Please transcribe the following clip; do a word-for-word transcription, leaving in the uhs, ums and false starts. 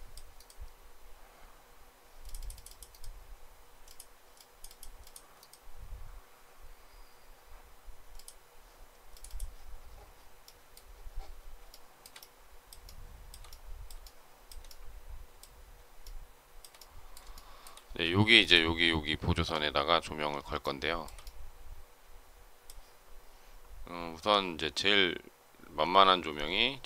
네, 여기 이제 여기 여기 보조선에다가 조명을 걸 건데요. 어, 우선 이제 제일 만만한 조명이